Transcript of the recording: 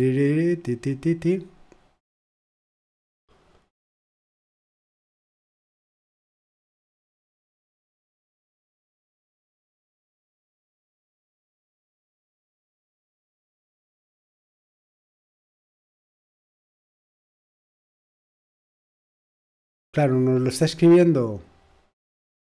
Claro, nos lo está escribiendo